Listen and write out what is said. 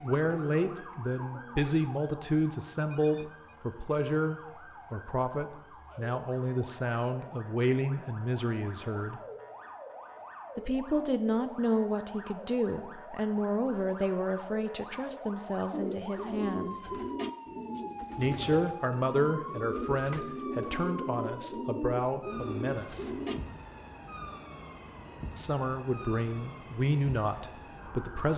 Where late, then busy multitudes assembled for pleasure or profit, now only the sound of wailing and misery is heard. The people did not know what he could do, and moreover they were afraid to trust themselves into his hands. Nature, our mother and our friend, had turned on us a brow of menace. Summer would bring, we knew not, but the present